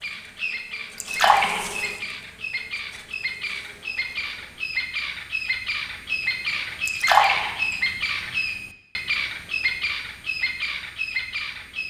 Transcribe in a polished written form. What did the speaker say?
(no speech)